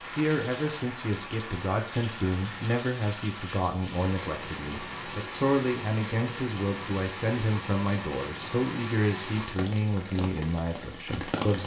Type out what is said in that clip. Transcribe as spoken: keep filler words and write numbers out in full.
Dear, ever since you escaped the God-sent boon, never has he forgotten or neglected me. But sorely, and against his will, do I send him from my doors, so eager is he to remain with me in my affliction.